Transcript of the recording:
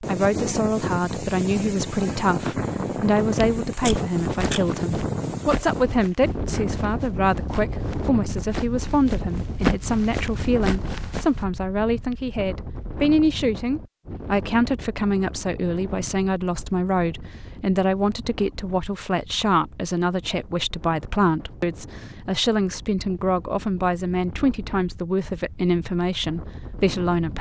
I rode the sorrel hard, but I knew he was pretty tough, and I was able to pay for him if I killed him. "What's up with him, Dick?" says father, rather quick, almost as if he was fond of him, and had some natural feeling. Sometimes I really think he had. "Been any shooting?" I accounted for coming up so early by saying I'd lost my road, and that I wanted to get to Wattle Flat sharp, as another chap wished to buy the plant. A shilling spent in grog often buys a man 20 times the worth of it in information, let alone a